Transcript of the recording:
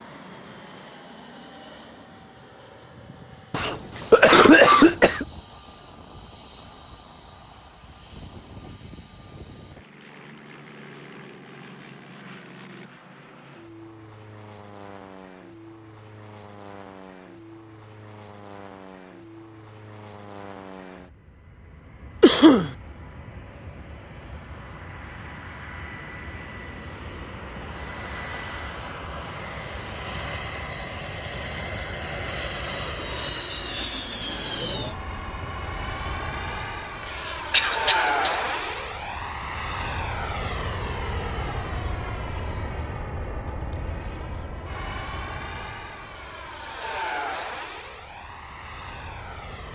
(no speech)